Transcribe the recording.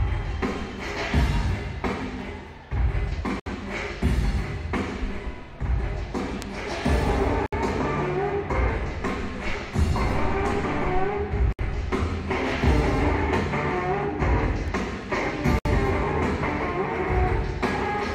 (no speech)